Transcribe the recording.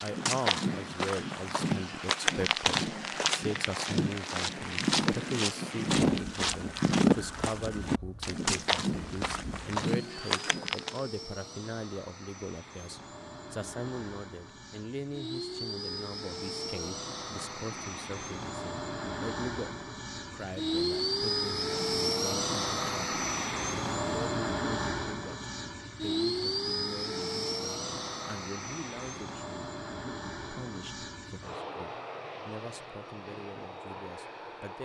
as well as expected. Status news and discovered in books and papers and red tape and all the paraphernalia of legal affairs. Sir Simon nodded, and leaning his chin on the knob of his cane, disposed himself to listen. "Let me go," cried Bella, taking him and when he learned the truth, he would be punished for his own. Never spoken very well of Julius, but then